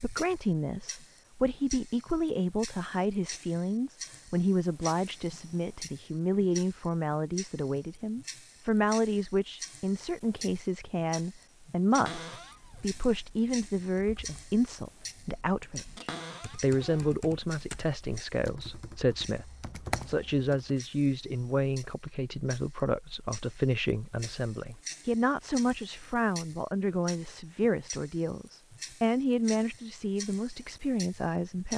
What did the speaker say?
But granting this, would he be equally able to hide his feelings when he was obliged to submit to the humiliating formalities that awaited him? Formalities which, in certain cases, can, and must, be pushed even to the verge of insult and outrage. They resembled automatic testing scales, said Smith, such as is used in weighing complicated metal products after finishing and assembling. He had not so much as frowned while undergoing the severest ordeals, and he had managed to deceive the most experienced eyes in Paris.